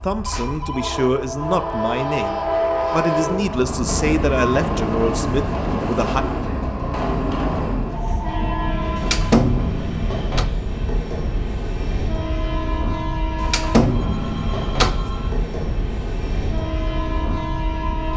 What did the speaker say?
Thompson, to be sure, is not my name, but it is needless to say that I left General Smith with a high...